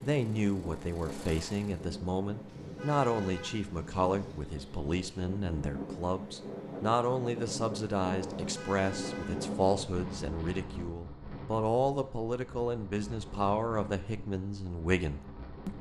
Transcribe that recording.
They knew what they were facing at this moment. Not only Chief McCulloch with his policemen and their clubs, not only the subsidized Express with its falsehoods and ridicule, but all the political and business power of the Hickmans and Wiggin.